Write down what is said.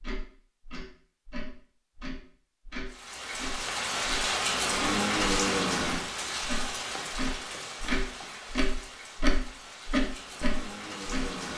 (no speech)